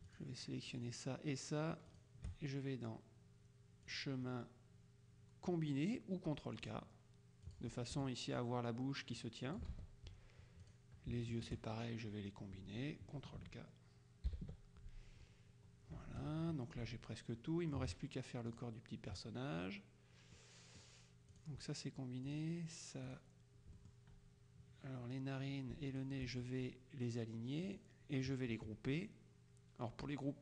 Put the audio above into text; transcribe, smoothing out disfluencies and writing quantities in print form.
Je vais sélectionner ça, et je vais dans chemin combiné ou CTRL-K, de façon ici à avoir la bouche qui se tient. Les yeux c'est pareil, je vais les combiner, CTRL-K. Voilà, donc là j'ai presque tout, il ne me reste plus qu'à faire le corps du petit personnage. Donc ça c'est combiné, ça... Alors les narines et le nez, je vais les aligner et je vais les grouper. Alors pour les grouper,